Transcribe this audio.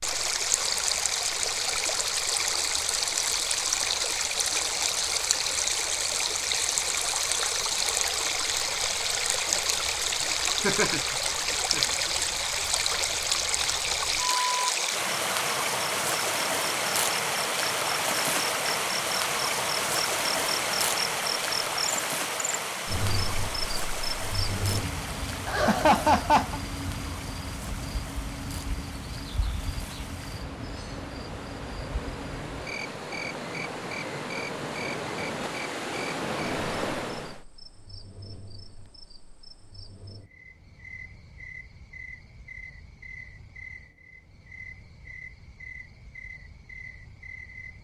(no speech)